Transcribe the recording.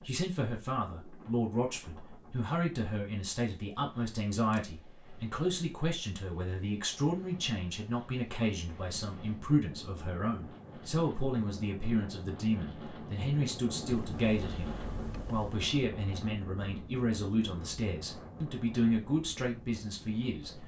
She sent for her father, Lord Rochford, who hurried to her in a state of the utmost anxiety, and closely questioned her whether the extraordinary change had not been occasioned by some imprudence of her own. So appalling was the appearance of the demon, that Henry stood still to gaze at him, while Bashir and his men remained irresolute on the stairs, to be doing a good straight business for years,